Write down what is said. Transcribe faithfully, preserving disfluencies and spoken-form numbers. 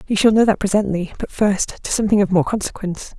You shall know that presently, but first to something of more consequence.